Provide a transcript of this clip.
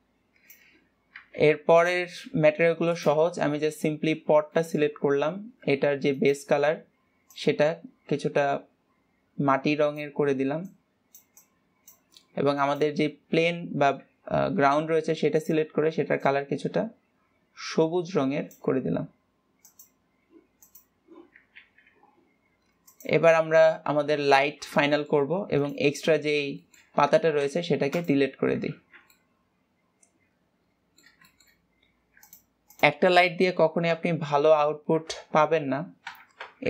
এরপরের ম্যাটেরিয়ালগুলো সহজ, আমি জাস্ট সিম্পলি পটটা সিলেক্ট করলাম, এটার যে বেস কালার সেটা কিছুটা মাটি রঙের করে দিলাম এবং আমাদের যে প্লেন বা গ্রাউন্ড রয়েছে সেটা সিলেক্ট করে সেটার কালার কিছুটা সবুজ রঙের করে দিলাম। এবার আমরা আমাদের লাইট ফাইনাল করব এবং এক্সট্রা যেই পাতাটা রয়েছে সেটাকে ডিলিট করে দিই। একটা লাইট দিয়ে কখনোই আপনি ভালো আউটপুট পাবেন না,